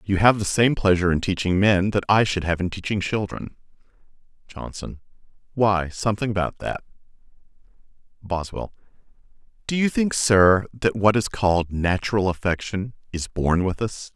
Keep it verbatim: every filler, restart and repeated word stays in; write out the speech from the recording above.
You have the same pleasure in teaching men that I should have in teaching children. Johnson. Why, something about that. Boswell. Do you think, sir, that what is called natural affection is born with us?